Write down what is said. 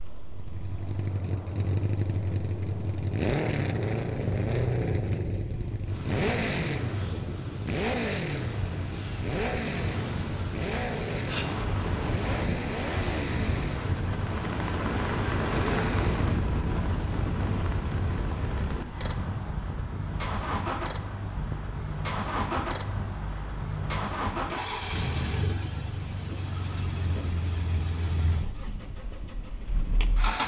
(no speech)